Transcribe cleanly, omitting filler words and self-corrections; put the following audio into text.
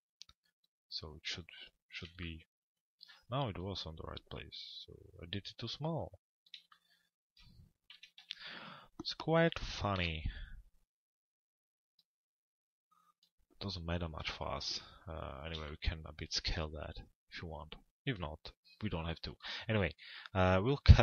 So it should be. Now it was on the right place, so I did it too small. It's quite funny. Doesn't matter much for us. Anyway, we can a bit scale that if you want. If not, we don't have to. Anyway, we'll cut